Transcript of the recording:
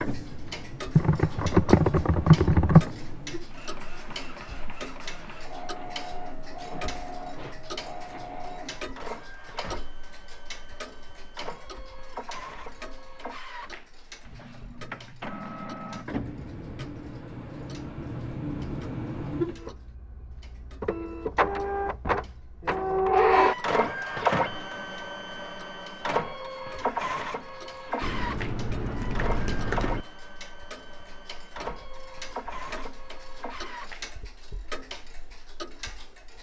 (no speech)